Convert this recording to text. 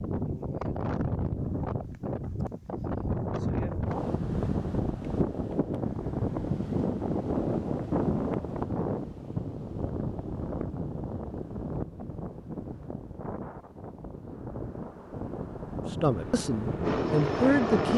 So yan. Stomach. Listen and heard the key.